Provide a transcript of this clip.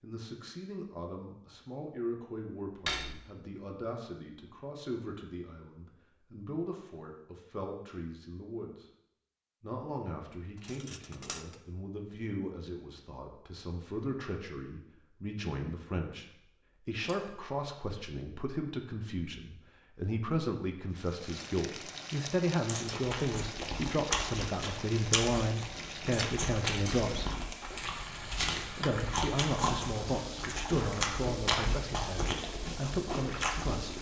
In the succeeding autumn a small Iroquois war party had the audacity to cross over to the island and build a fort of felled trees in the woods. Not long after he came to Canada, and with a view, as it was thought, to some further treachery, rejoined the French. A sharp cross-questioning put him to confusion, and he presently confessed his guilt. With steady hand and sure fingers, he dropped some of that liquid into the wine, carefully counting the drops. Then he unlocked a small box which stood on a corner of the dressing table, and took from its clasp